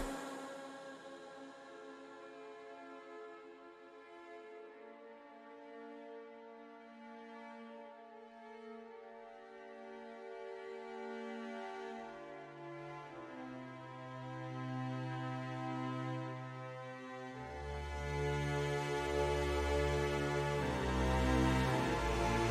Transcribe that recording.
(no speech)